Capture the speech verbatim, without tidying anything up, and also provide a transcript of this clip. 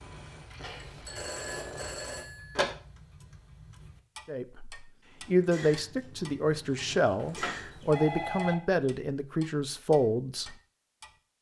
shape. Either they stick to the oyster's shell, or they become embedded in the creature's folds.